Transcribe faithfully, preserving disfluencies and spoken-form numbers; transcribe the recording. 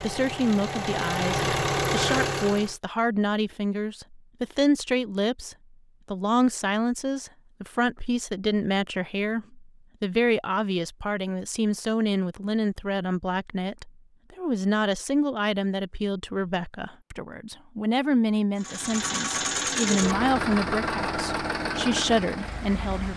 The searching look of the eyes, the sharp voice, the hard, knotty fingers, the thin, straight lips, the long silences, the front piece that didn't match her hair, the very obvious parting that seemed sewn in with linen thread on black net. There was not a single item that appealed to Rebecca. Afterwards, whenever Minnie meant the Simpsons, even a mile from the brick house, she shuddered and held her